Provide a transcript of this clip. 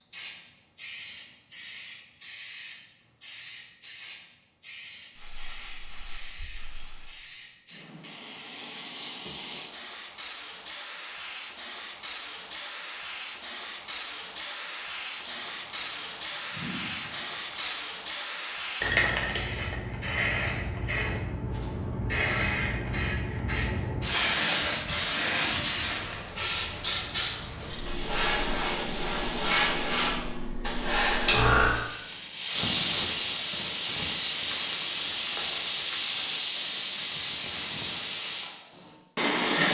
(no speech)